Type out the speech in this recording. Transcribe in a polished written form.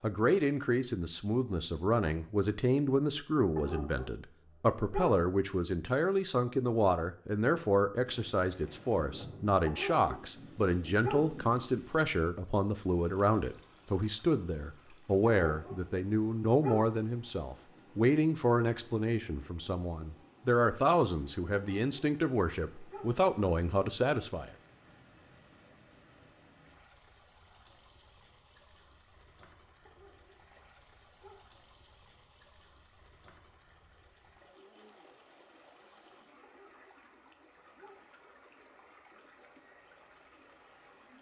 A great increase in the smoothness of running was attained when the screw was invented. A propeller which was entirely sunk in the water and therefore exercised its force, not in shocks, but in gentle, constant pressure upon the fluid around it, though he stood there, aware that they knew no more than himself, waiting for an explanation from someone. There are thousands who have the instinct of worship without knowing how to satisfy it.